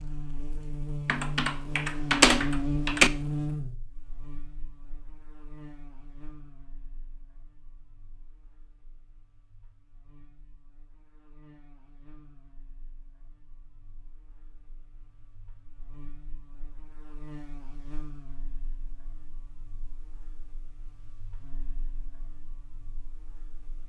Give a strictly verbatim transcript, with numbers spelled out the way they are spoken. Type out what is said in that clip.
(no speech)